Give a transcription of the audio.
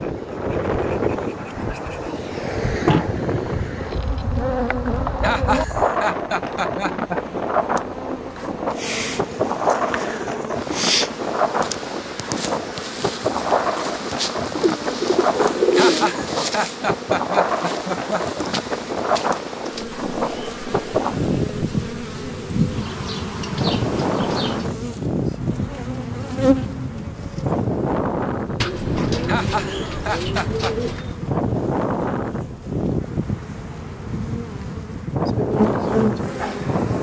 (no speech)